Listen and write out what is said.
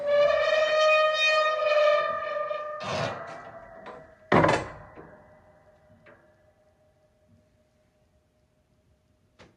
(no speech)